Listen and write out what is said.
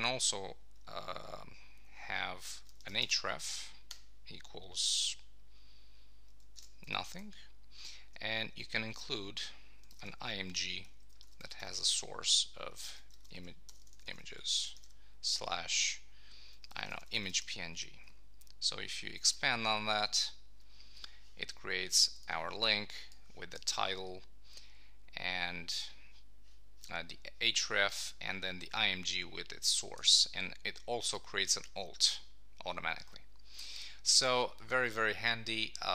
also have an href equals nothing, and you can include an img that has a source of images slash, I don't know, image png. So if you expand on that, it creates our link with the title and the href and then the img with its source, and it also creates an alt automatically. So very, very handy.